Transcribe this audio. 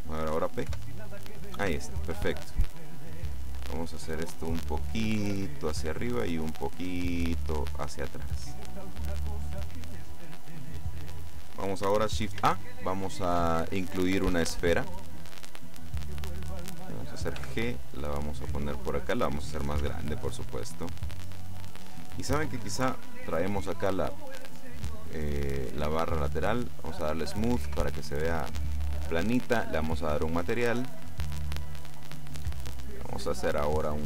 A ver, ahora P. Ahí está, perfecto. Vamos a hacer esto un poquito hacia arriba y un poquito hacia atrás. Vamos ahora a Shift A. Vamos a incluir una esfera. Vamos a hacer G. La vamos a poner por acá. La vamos a hacer más grande, por supuesto. Y saben que quizá traemos acá la barra lateral. Vamos a darle Smooth para que se vea planita. Le vamos a dar un material. Vamos a hacer ahora un